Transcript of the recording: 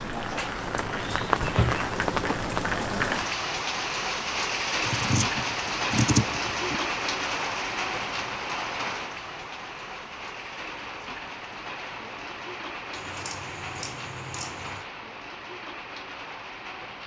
(no speech)